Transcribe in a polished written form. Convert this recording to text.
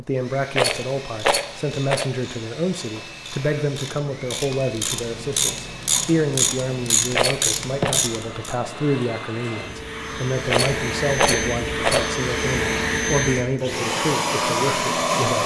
The Ambraciots at Olpi sent a messenger to their own city to beg them to come with their whole levy to their assistance, fearing that the army of Eurylochus might not be able to pass through the Acarnanians, and that they might themselves be obliged to fight single-handed, or be unable to retreat if they wished it without